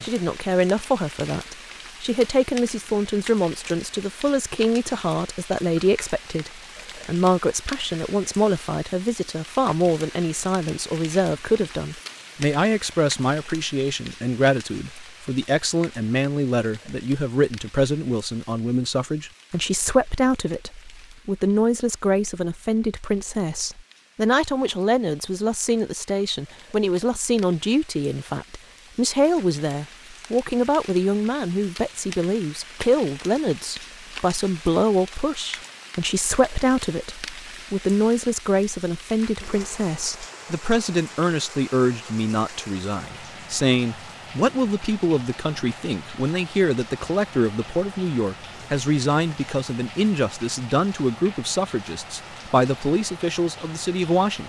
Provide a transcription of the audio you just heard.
She did not care enough for her for that. She had taken Mrs. Thornton's remonstrance to the full as keenly to heart as that lady expected, and Margaret's passion at once mollified her visitor far more than any silence or reserve could have done. May I express my appreciation and gratitude for the excellent and manly letter that you have written to President Wilson on women's suffrage? And she swept out of it, with the noiseless grace of an offended princess. The night on which Leonards was last seen at the station, when he was last seen on duty, in fact, Miss Hale was there, walking about with a young man who, Betsy believes, killed Leonards by some blow or push. And she swept out of it, with the noiseless grace of an offended princess. The President earnestly urged me not to resign, saying, "What will the people of the country think when they hear that the collector of the Port of New York has resigned because of an injustice done to a group of suffragists by the police officials of the city of Washington?"